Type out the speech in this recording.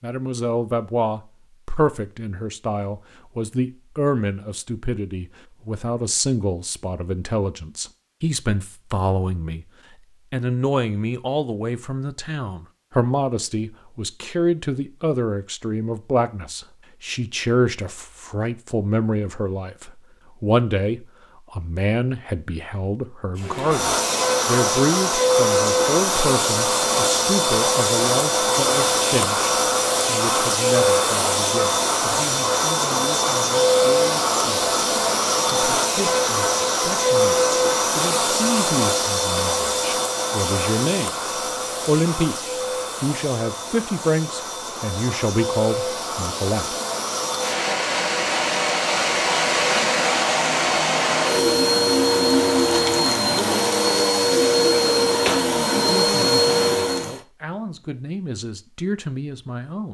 Mademoiselle Vaubois, perfect in her style, was the ermine of stupidity, without a single spot of intelligence. "He's been following me and annoying me all the way from the town." Her modesty was carried to the other extreme of blackness. She cherished a frightful memory of her life. One day, a man had beheld her garden. There breathed from her whole person the stupor of a life that was finished, and which could never come again. But he had even lived in that very state. To persist in such life, it is easy to knowledge. "What is your name?" "Olympique. You shall have 50 francs, and you shall be called Nicolas." Alan's good name is as dear to me as my own.